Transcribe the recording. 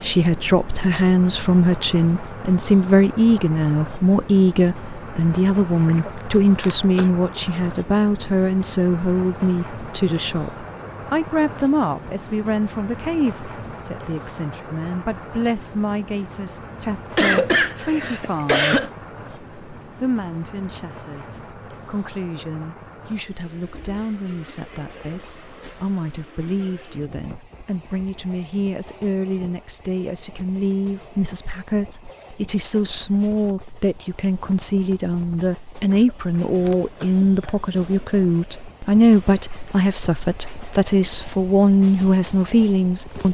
She had dropped her hands from her chin and seemed very eager now, more eager than the other woman, to interest me in what she had about her and so hold me to the shop. "I grabbed them up as we ran from the cave," said the eccentric man, "but bless my gaiters." Chapter 25. The mountain shattered. Conclusion. You should have looked down when you said that, Bess. I might have believed you then. And bring you to me here as early the next day as you can leave, Mrs. Packard. It is so small that you can conceal it under an apron or in the pocket of your coat. I know, but I have suffered. That is, for one who has no feelings.